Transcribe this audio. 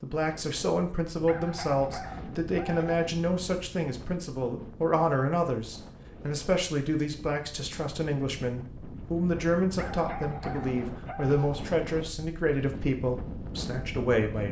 The blacks are so unprincipled themselves that they can imagine no such thing as principle or honor in others; and especially do these blacks distrust an Englishman, whom the Germans have taught them to believe are the most treacherous and degraded of people, snatched away by